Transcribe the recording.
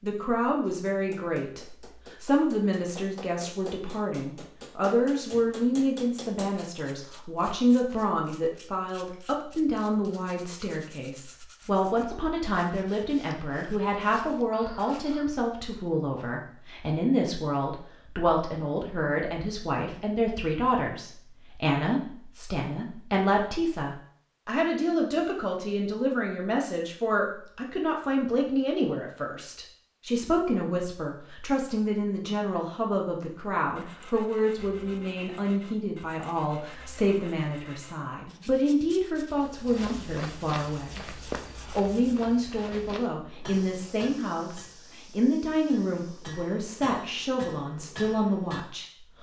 The crowd was very great. Some of the minister's guests were departing. Others were leaning against the banisters, watching the throng as it filed up and down the wide staircase. Well, once upon a time there lived an emperor who had half a world all to himself to rule over. And in this world dwelt an old herd and his wife and their 3 daughters, Anna, Stana, and Laptisa. I had a deal of difficulty in delivering your message, for I could not find Blakeney anywhere at first. She spoke in a whisper, trusting that in the general hubbub of the crowd, her words would remain unheeded by all, save the man at her side. But indeed her thoughts were not very far away. Only one story below, in this same house, in the dining room where sat Chauvelin still on the watch,